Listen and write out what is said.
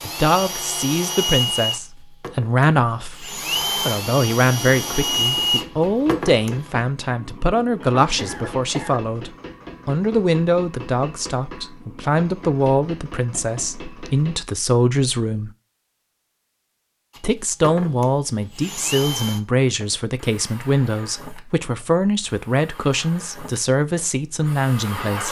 Dog seized the princess and ran off. But although he ran very quickly, the old dame found time to put on her galoshes before she followed. Under the window, the dog stopped and climbed up the wall with the princess into the soldier's room. Thick stone walls made deep sills and embrasures for the casement windows, which were furnished with red cushions to serve as seats and lounging places.